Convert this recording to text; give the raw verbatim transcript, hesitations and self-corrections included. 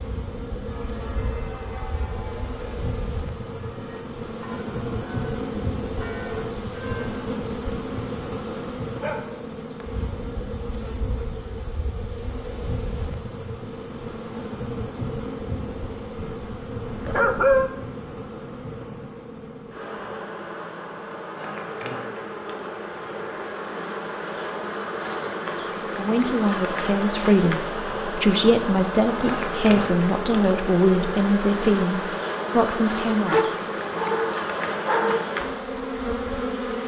I went along with careless freedom, but was yet most delicately careful not to hurt or wound any of their feelings. Roxanne's came on.